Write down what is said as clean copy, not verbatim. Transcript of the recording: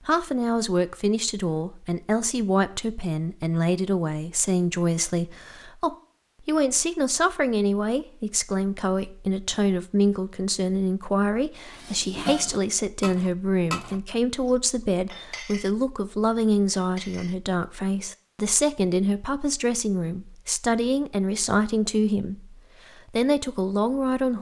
Half an hour's work finished it all, and Elsie wiped her pen and laid it away, saying joyously, "Oh, you weren't sick nor suffering anyway," exclaimed Chloe in a tone of mingled concern and inquiry, as she hastily set down her broom and came towards the bed with a look of loving anxiety on her dark face. The second in her papa's dressing room, studying and reciting to him. Then they took a long ride on